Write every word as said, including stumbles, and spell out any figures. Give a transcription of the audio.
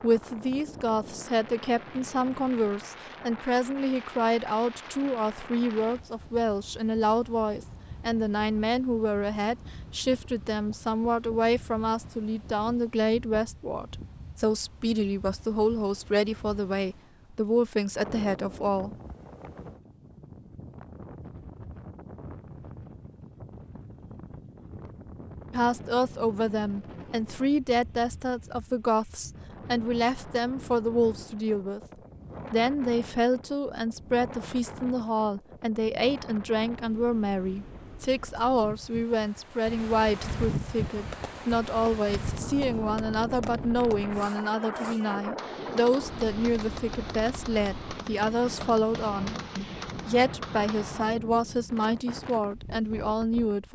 With these Goths had the captain some converse, and presently he cried out two or three words of Welsh in a loud voice, and the nine men who were ahead shifted them somewhat away from us to lead down the glade westward. So speedily was the whole host ready for the way, the Volsung at the head of all. Cast earth over them, and three dead dastards of the Goths, and we left them for the wolves to deal with. Then they fell to and spread the feast in the hall, and they ate and drank and were merry. Six hours we went spreading wide through the thicket, not always seeing one another but knowing one another to be nigh. Those that knew the thicket best led, the others followed on. Yet by his side was his mighty sword, and we all knew it